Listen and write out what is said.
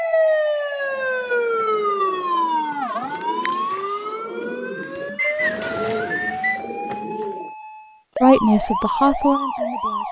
Brightness of the hawthorn and the black